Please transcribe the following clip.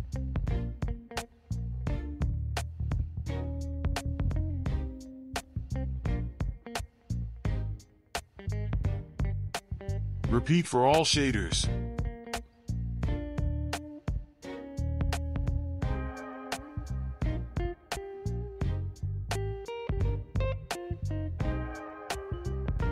Repeat for all shaders.